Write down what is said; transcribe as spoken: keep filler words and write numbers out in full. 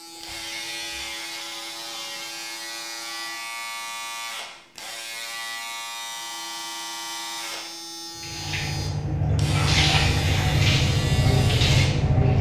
(no speech)